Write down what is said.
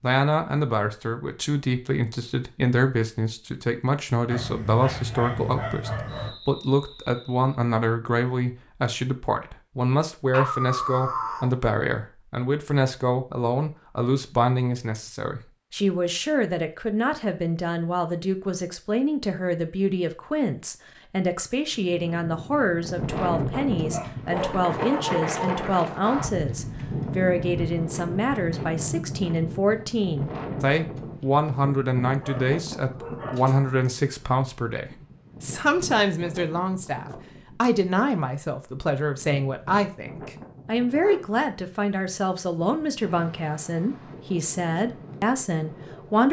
Lana and the barrister were too deeply interested in their business to take much notice of Bella's hysterical outburst, but looked at one another gravely as she departed. One must wear finnesko on the barrier, and with finnesko alone a loose binding is necessary. She was sure that it could not have been done while the Duke was explaining to her the beauty of quints, and expatiating on the horrors of 12 pennies, and 12 inches, and 12 ounces, variegated in some matters by 16 and 14. Say 190 days at 106 pounds per day. Sometimes, Mr. Longstaff, I deny myself the pleasure of saying what I think. I am very glad to find ourselves alone, Mr. Boncassen, he said. Boncassen wandered